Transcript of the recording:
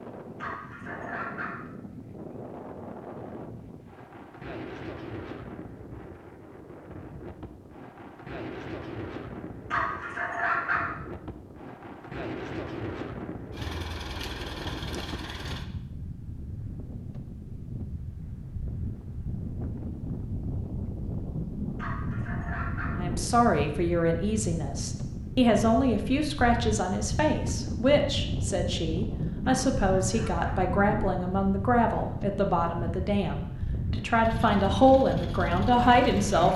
I am sorry for your uneasiness. He has only a few scratches on his face, which, said she, I suppose he got by grappling among the gravel at the bottom of the dam, to try to find a hole in the ground to hide himself